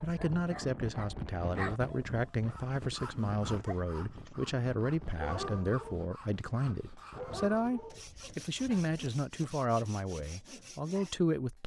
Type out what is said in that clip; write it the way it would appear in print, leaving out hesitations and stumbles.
but I could not accept his hospitality without retracting 5 or 6 miles of the road, which I had already passed, and therefore I declined it. Said I, if the shooting match is not too far out of my way, I'll go to it with